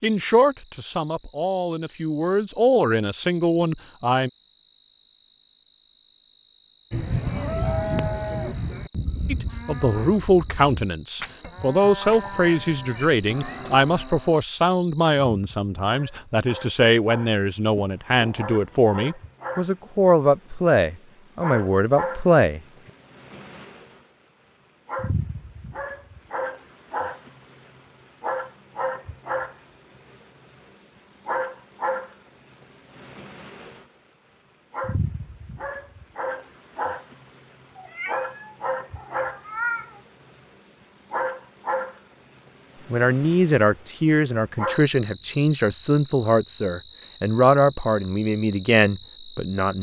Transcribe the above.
In short, to sum up all in a few words, or in a single one, I of the rueful countenance. For though self-praise is degrading, I must perforce sound my own sometimes, that is to say, when there is no one at hand to do it for me. It was a quarrel about play. Oh, my word, about play. When our needs and our tears and our contrition have changed our sinful hearts, sir, and wrought our pardon, we may meet again, but not